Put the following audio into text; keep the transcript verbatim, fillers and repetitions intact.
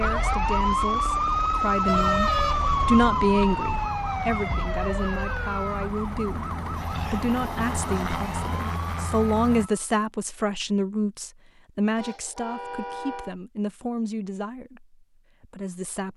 Fairest of damsels, cried the moon, do not be angry. Everything that is in my power I will do. But do not ask the impossible. So long as the sap was fresh in the roots, the magic stuff could keep them in the forms you desired. But as the sap